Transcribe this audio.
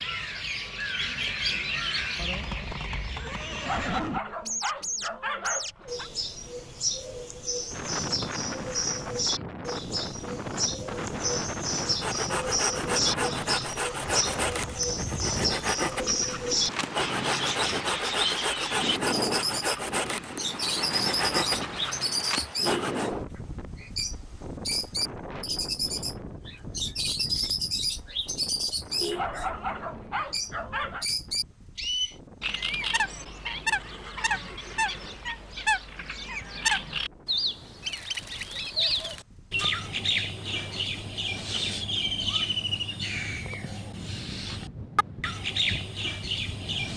(no speech)